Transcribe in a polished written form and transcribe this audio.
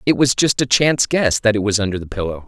It was just a chance guess that it was under the pillow.